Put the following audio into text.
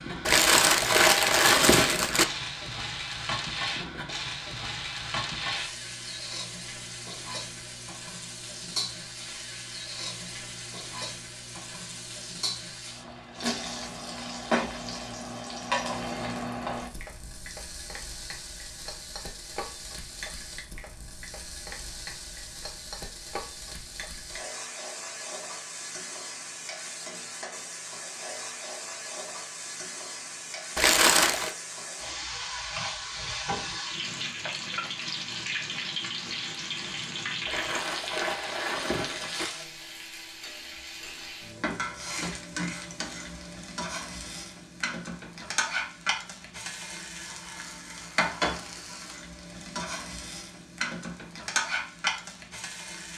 (no speech)